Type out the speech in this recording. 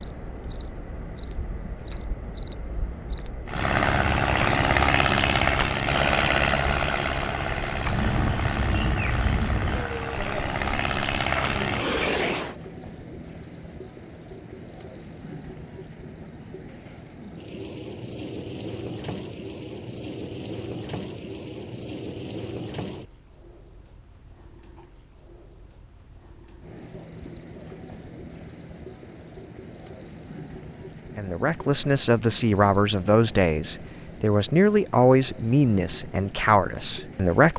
In the recklessness of the sea robbers of those days, there was nearly always meanness and cowardice.